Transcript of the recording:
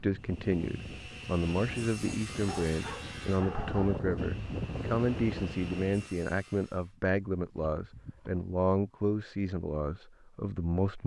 Is continued on the marshes of the Eastern Branch and on the Potomac River. Common decency demands the enactment of bag limit laws and long closed season laws of the most